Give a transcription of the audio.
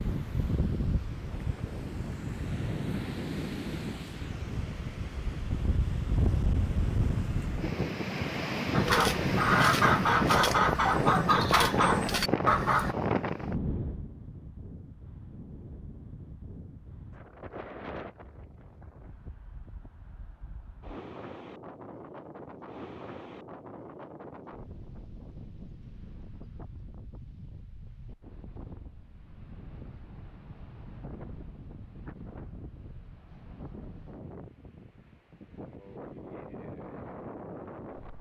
(no speech)